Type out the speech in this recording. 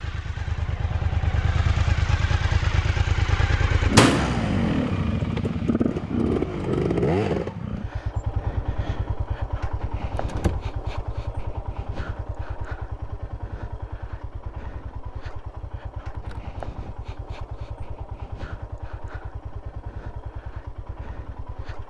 (no speech)